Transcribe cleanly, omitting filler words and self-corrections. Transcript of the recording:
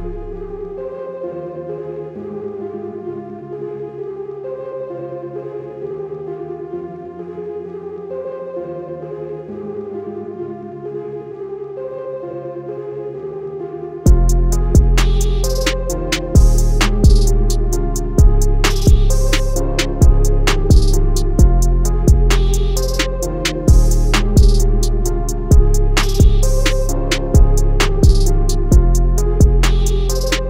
(no speech)